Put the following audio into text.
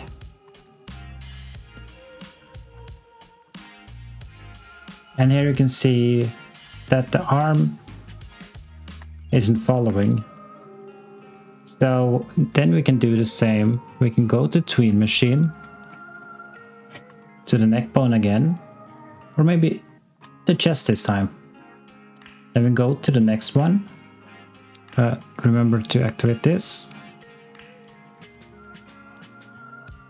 And here you can see that the arm isn't following. So then we can do the same. We can go to Tween Machine, to the neck bone again, or maybe the chest this time. Then we go to the next one. Remember to activate this.